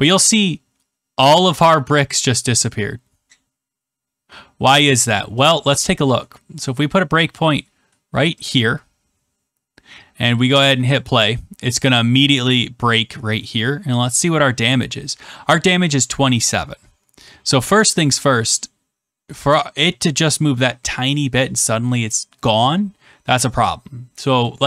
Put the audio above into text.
But you'll see all of our bricks just disappeared. Why is that? Well, let's take a look. So if we put a breakpoint right here, and we go ahead and hit play, it's going to immediately break right here. And let's see what our damage is. Our damage is 27. So first things first, for it to just move that tiny bit and suddenly it's gone, that's a problem. So